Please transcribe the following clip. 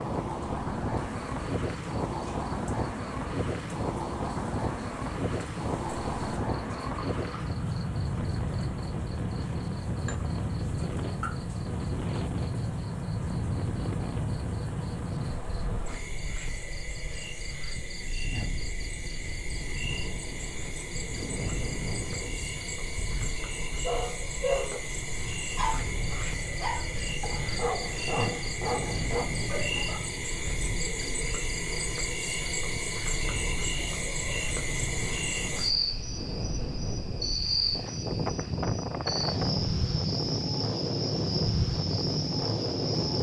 (no speech)